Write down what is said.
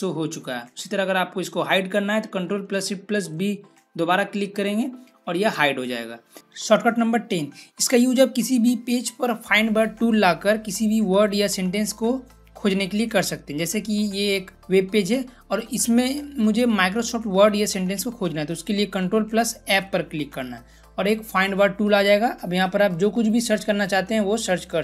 Show हो चुका है। उसी तरह अगर आपको इसको हाइड करना है तो Ctrl+Shift+B दोबारा क्लिक करेंगे और यह हाइड हो जाएगा। शॉर्टकट नंबर 10, इसका यूज आप किसी भी पेज पर फाइंड वर्ड टूल लाकर किसी भी वर्ड या सेंटेंस को खोजने के लिए कर सकते हैं। जैसे कि ये एक वेब पेज है और इसमें मुझे माइक्रोसॉफ्ट वर्ड या सेंटेंस को खोजना है, तो उसके लिए Ctrl+F पर क्लिक करना है और एक फाइंड वर्ड टूल आ जाएगा। अब यहाँ पर आप जो कुछ भी सर्च करना चाहते हैं वो सर्च कर